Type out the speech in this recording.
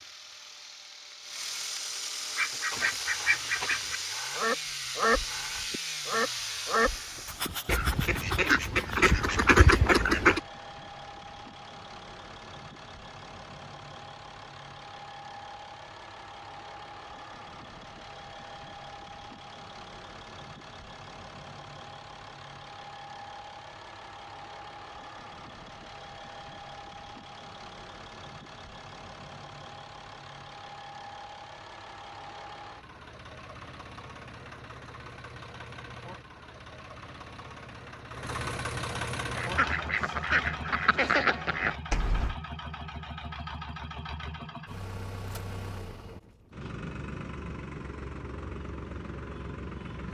(no speech)